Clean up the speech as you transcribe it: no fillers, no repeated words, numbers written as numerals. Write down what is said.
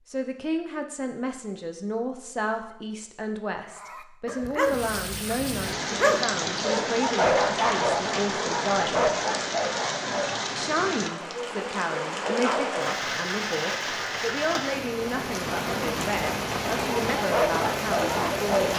So the king had sent messengers north, south, east, and west, but in all the land no knight could be found who was brave enough to face the awful giant. "Shine," said Karen, and they fitted and they fought, but the old lady knew nothing about the big bear, as she would never allow Karen to fall.